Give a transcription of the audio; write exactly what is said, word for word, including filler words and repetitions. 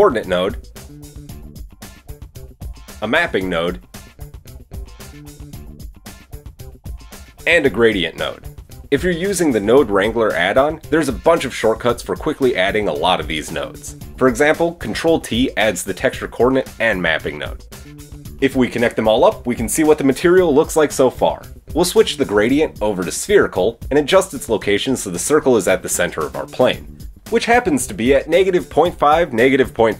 coordinate node, a mapping node, and a gradient node. If you're using the Node Wrangler add-on, there's a bunch of shortcuts for quickly adding a lot of these nodes. For example, control T adds the texture coordinate and mapping node. If we connect them all up, we can see what the material looks like so far. We'll switch the gradient over to spherical and adjust its location so the circle is at the center of our plane, which happens to be at negative zero point five, negative zero point